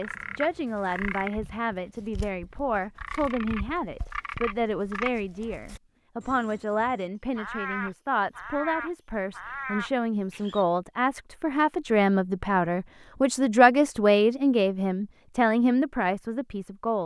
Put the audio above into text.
judging Aladdin by his habit to be very poor, told him he had it, but that it was very dear. Upon which Aladdin, penetrating his thoughts, pulled out his purse, and showing him some gold, asked for 1/2 dram of the powder, which the druggist weighed and gave him, telling him the price was a piece of gold.